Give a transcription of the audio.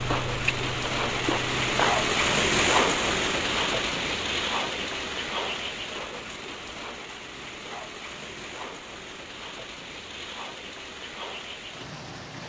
(no speech)